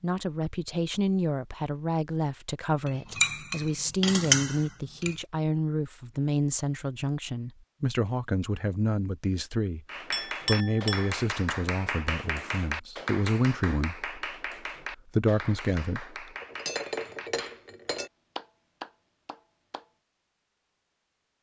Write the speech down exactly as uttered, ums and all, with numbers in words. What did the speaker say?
Not a reputation in Europe had a rag left to cover it, as we steamed in beneath the huge iron roof of the main central junction. Mister Hawkins would have none but these three, for neighborly assistance was offered by old friends. It was a wintry one. The darkness gathered.